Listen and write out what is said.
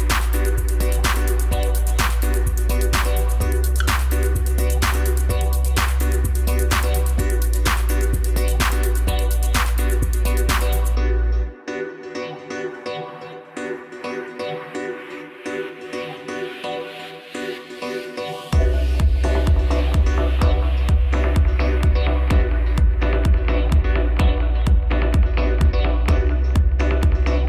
(no speech)